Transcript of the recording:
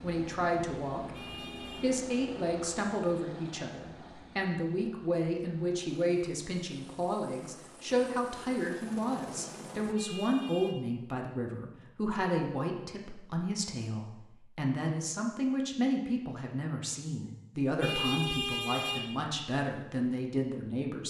When he tried to walk, his 8 legs stumbled over each other, and the weak way in which he waved his pinching claw legs showed how tired he was. There was one old mink by the river who had a white tip on his tail, and that is something which many people have never seen. The other pond people liked them much better than they did their neighbors.